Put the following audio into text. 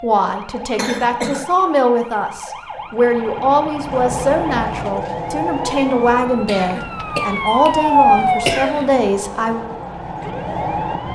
Why, to take you back to Sawmill with us, where you always was so natural to entertain a wagon bed, and all day long for several days